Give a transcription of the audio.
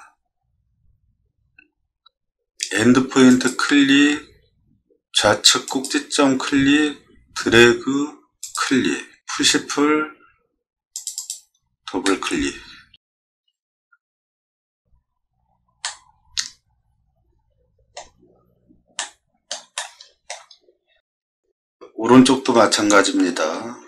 엔드포인트 클릭, 좌측 꼭지점 클릭, 드래그 클릭, 푸시풀 더블 클릭. 오른쪽도 마찬가지입니다.